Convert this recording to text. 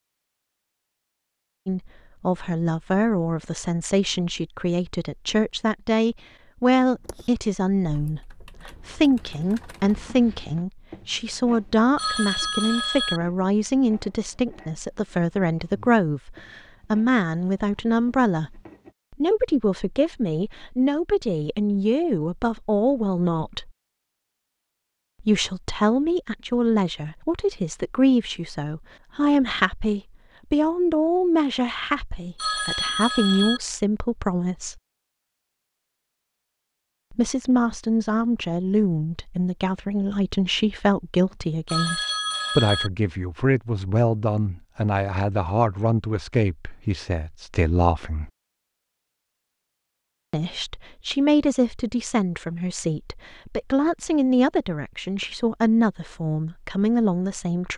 of her lover or of the sensation she'd created at church that day, well, it is unknown. Thinking and thinking, she saw a dark masculine figure arising into distinctness at the further end of the grove, a man without an umbrella. Nobody will forgive me, nobody, and you above all will not. You shall tell me at your leisure what it is that grieves you so. I am happy, beyond all measure happy, at having your simple promise. Mrs. Marston's armchair loomed in the gathering light, and she felt guilty again. But I forgive you, for it was well done, and I had a hard run to escape, he said, still laughing. Finished, she made as if to descend from her seat, but glancing in the other direction she saw another form coming along the same track.